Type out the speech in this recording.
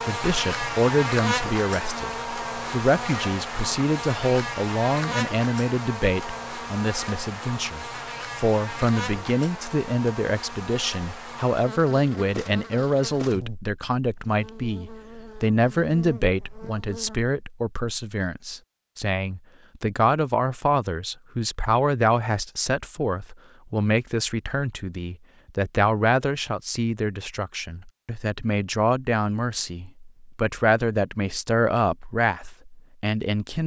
The bishop ordered them to be arrested. The refugees proceeded to hold a long and animated debate on this misadventure, for from the beginning to the end of their expedition, however languid and irresolute their conduct might be, they never in debate wanted spirit or perseverance, saying, "The God of our fathers, whose power thou hast set forth, will make this return to thee, that thou rather shalt see their destruction, that may draw down mercy, but rather that may stir up wrath, and enkindle